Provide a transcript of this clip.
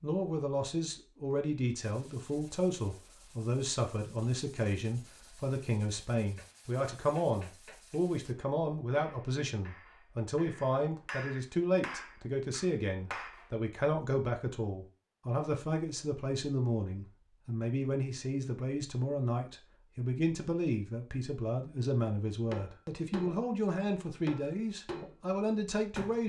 nor were the losses already detailed the full total of those suffered on this occasion by the King of Spain. We are to come on, always to come on without opposition, until we find that it is too late to go to sea again, that we cannot go back at all. I'll have the faggots to the place in the morning, and maybe when he sees the blaze tomorrow night, he'll begin to believe that Peter Blood is a man of his word. But if you will hold your hand for 3 days, I will undertake to raise